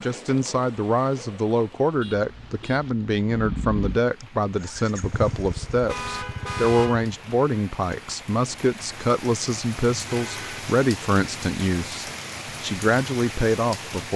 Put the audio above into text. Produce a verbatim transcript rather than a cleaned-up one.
Just inside the rise of the low quarterdeck, the cabin being entered from the deck by the descent of a couple of steps, there were ranged boarding pikes, muskets, cutlasses, and pistols, ready for instant use. She gradually paid off before